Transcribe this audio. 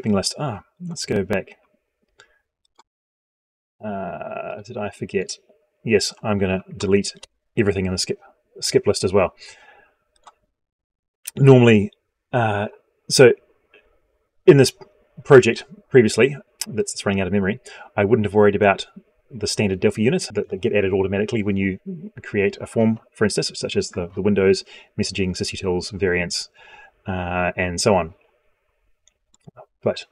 list. Let's go back. Did I forget? Yes, I'm going to delete everything in the skip list as well. Normally, so in this project previously, that's running out of memory, I wouldn't have worried about the standard Delphi units that get added automatically when you create a form, for instance, such as the windows, messaging, sysutils, variants, and so on. But